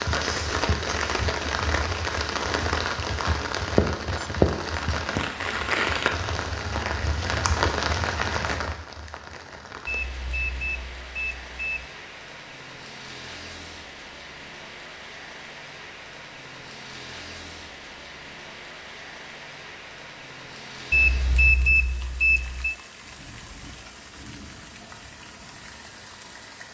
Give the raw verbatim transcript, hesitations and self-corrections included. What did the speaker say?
(no speech)